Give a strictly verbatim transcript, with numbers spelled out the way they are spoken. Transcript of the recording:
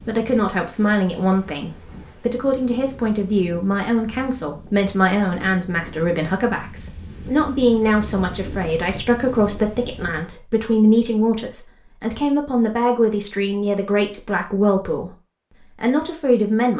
but I could not help smiling at one thing, that according to his point of view, my own counsel meant my own and Master Reuben Huckaback's. Not being now so much afraid, I struck across the thicket land between the meeting waters, and came upon the Bagworthy stream near the great black whirlpool. And not afraid of men